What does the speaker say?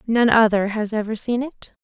None other has ever seen it?